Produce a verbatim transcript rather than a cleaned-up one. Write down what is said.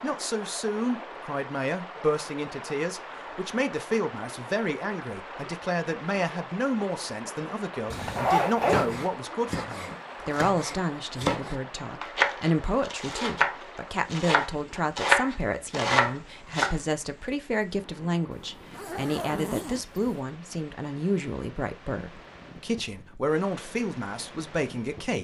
"Not so soon," cried Maya, bursting into tears, which made the field mouse very angry and declared that Maya had no more sense than other girls and did not know what was good for her. They were all astonished to hear the bird talk, and in poetry too. But Captain Bill told Trot that some parrots he had known had possessed a pretty fair gift of language, and he added that this blue one seemed an unusually bright bird. Kitchen, where an old field mouse was baking a cake.